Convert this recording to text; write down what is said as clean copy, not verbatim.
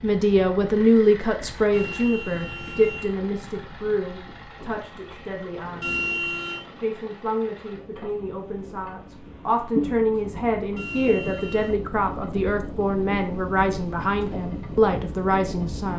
Medea, with a newly cut spray of juniper dipped in a mystic brew, touched its deadly eyes. Jason flung the teeth between the open sods, often turning his head in fear that the deadly crop of the Earth-born men were rising behind him, light of the rising sun.